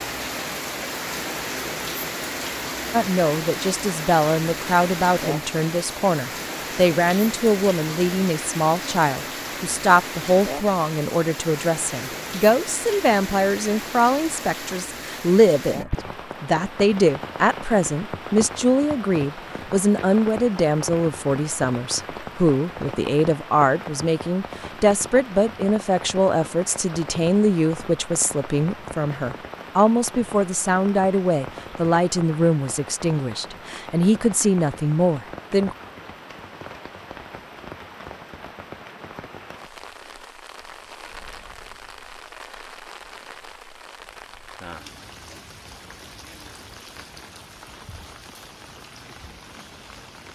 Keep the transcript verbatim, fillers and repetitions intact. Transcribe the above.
Not know that just as Bella and the crowd about him turned this corner, they ran into a woman leading a small child, who stopped the whole throng in order to address him. Ghosts and vampires and crawling specters live in it. That they do. At present, Miss Julia Grebe was an unwedded damsel of forty summers, who, with the aid of art, was making desperate but ineffectual efforts to detain the youth which was slipping from her. Almost before the sound died away, the light in the room was extinguished, and he could see nothing more. Then ah.